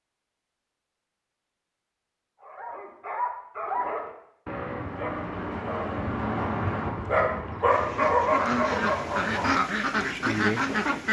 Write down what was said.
(no speech)